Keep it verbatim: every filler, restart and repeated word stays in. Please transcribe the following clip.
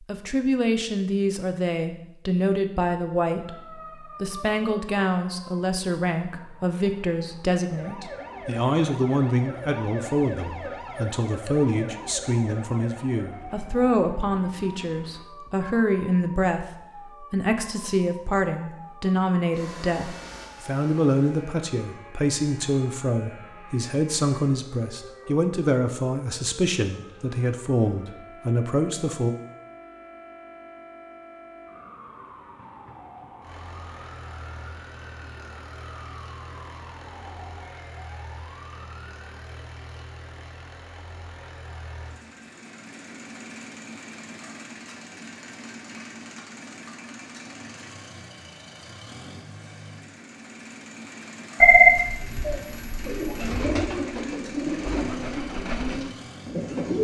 Of tribulation these are they, denoted by the white. The spangled gowns, a lesser rank, of victors designate. The eyes of the wondering admiral followed them, until the foliage screened them from his view. A throe upon the features, a hurry in the breath, an ecstasy of parting, denominated death. Found him alone in the patio, pacing to and fro, his head sunk on his breast. He went to verify a suspicion that he had formed, and approached the fort.